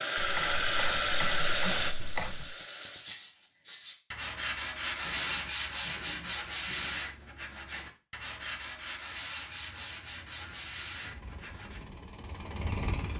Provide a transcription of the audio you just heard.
(no speech)